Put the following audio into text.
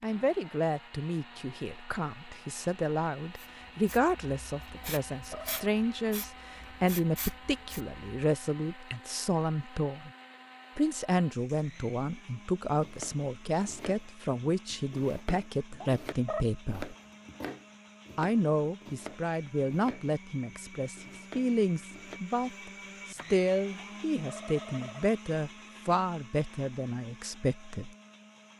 "I'm very glad to meet you here, Count," he said aloud, regardless of the presence of strangers, and in a particularly resolute and solemn tone. Prince Andrew went to one and took out a small casket from which he drew a packet wrapped in paper. "I know his pride will not let him express his feelings, but still he has taken it better, far better than I expected."